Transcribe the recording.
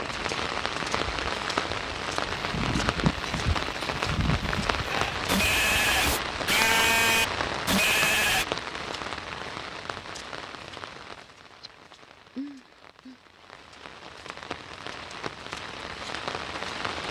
(no speech)